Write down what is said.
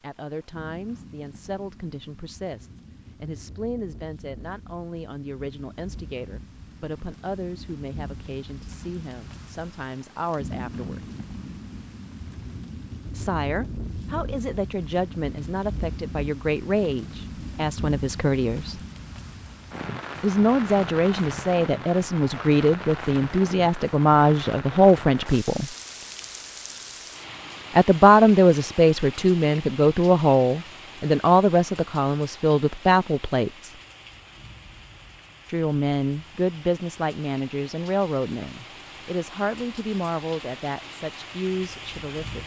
At other times the unsettled condition persists, and his spleen is vented not only on the original instigator, but upon others who may have occasion to see him, sometimes hours afterward. "Sire, how is it that your judgment is not affected by your great rage?" asked one of his courtiers. It is no exaggeration to say that Edison was greeted with the enthusiastic homage of the whole French people. At the bottom there was a space where 2 men could go through a hole, and then all the rest of the column was filled with baffle plates. Industrial men, good business-like managers, and railroad men. It is hardly to be marveled at that such views should elicit